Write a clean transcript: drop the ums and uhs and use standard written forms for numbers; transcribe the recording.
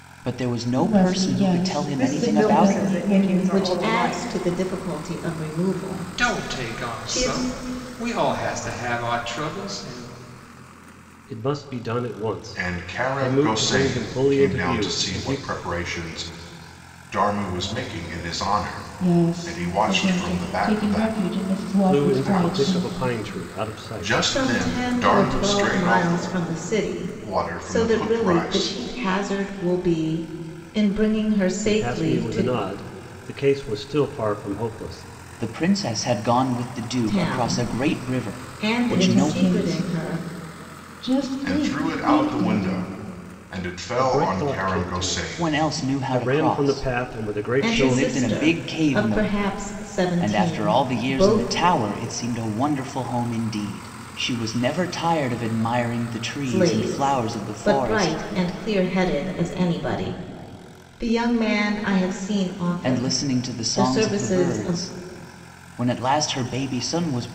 But there was no person who could tell him anything about her. Which adds to the difficulty of removal. Don't take on so. We all has to have our troubles. It must be done at once. And Kara Gosain came down to see what preparations Dharmu was making in his honor. Yes. And he watched from the back of that. Flew into the thick of a pine tree, out of sight. Just then, Dharmu strayed miles from the city. Water from so that really the chief hazard will be in bringing her safely to... With a nod, the case was still far from hopeless. The princess had gone with the Duke across a great river, and which no secreting her. And threw it out the window, and it fell on Kara Gosain. One else knew how to cross. Ran from the path and with a great show lived in a big cave in the perhaps 17. And after all the years in the tower, it seemed a wonderful home indeed. She was never tired of admiring the trees and flowers of the forest. But bright and clear-headed as anybody. The young man I have seen often. And listening to the songs of the birds. When at last her baby son was